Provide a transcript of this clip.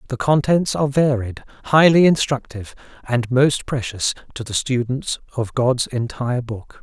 The contents are varied, highly instructive, and most precious to the students of God's entire book.